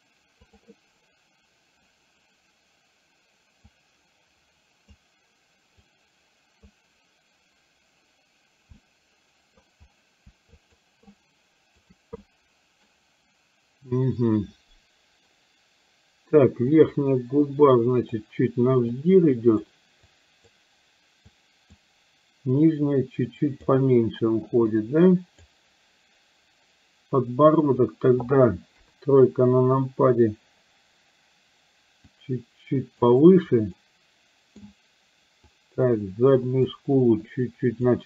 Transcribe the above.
Угу. Так, верхняя губа, значит, чуть навздир идет. Нижняя чуть-чуть поменьше уходит, да? Подбородок тогда тройка на нампаде чуть-чуть повыше. Так, заднюю скулу чуть-чуть начать